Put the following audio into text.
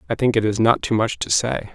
I think it is not too much to say.